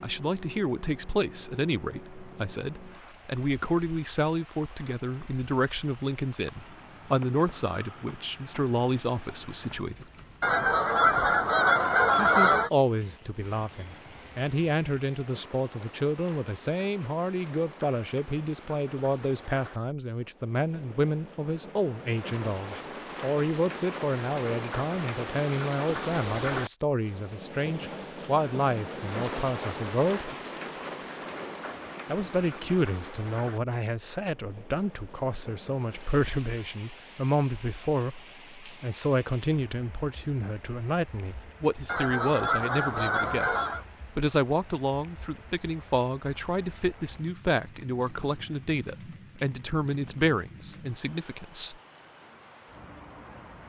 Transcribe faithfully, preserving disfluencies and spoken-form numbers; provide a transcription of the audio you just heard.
"I should like to hear what takes place, at any rate," I said, and we accordingly sallied forth together in the direction of Lincoln's Inn, on the north side of which Mister Lawley's office was situated. He seemed always to be laughing, and he entered into the sports of the children with the same hearty good fellowship he displayed toward those pastimes in which the men and women of his own age indulged, or he would sit for an hour at a time entertaining my old grandmother with stories of a strange, wild life in all parts of the world. I was very curious to know what I had said or done to cause her so much perturbation a moment before, and so I continued to importune her to enlighten me. What his theory was I had never been able to guess, but as I walked along through the thickening fog I tried to fit this new fact into our collection of data and determine its bearings and significance.